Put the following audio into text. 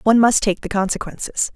one must take the consequences.